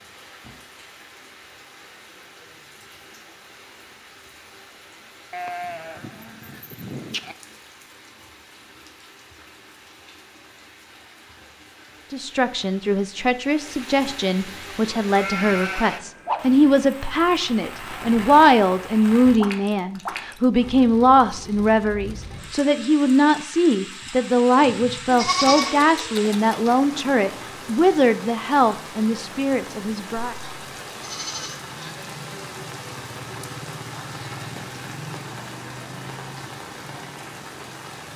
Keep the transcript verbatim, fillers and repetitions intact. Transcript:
Destruction through his treacherous suggestion which had led to her request, and he was a passionate and wild and moody man who became lost in reveries, so that he would not see that the light which fell so ghastly in that lone turret withered the health and the spirits of his bride.